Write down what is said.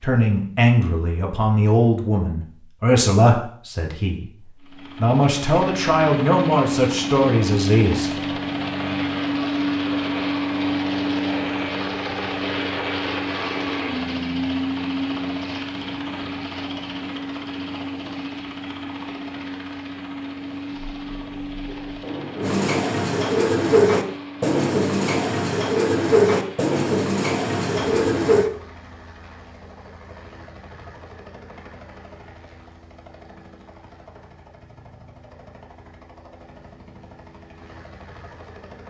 turning angrily upon the old woman. "Ursula," said he, "thou must tell the child no more such stories as these."